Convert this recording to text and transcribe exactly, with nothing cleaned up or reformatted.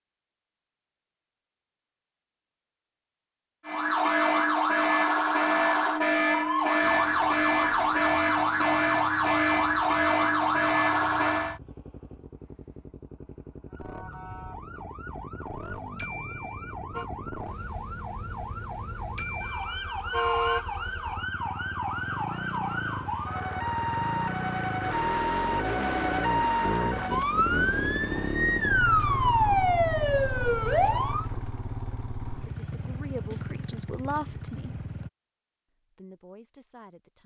The disagreeable creatures will laugh at me. Then the boys decided the